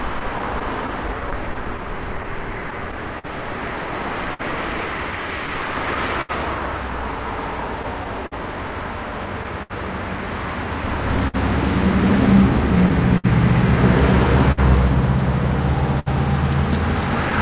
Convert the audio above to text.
(no speech)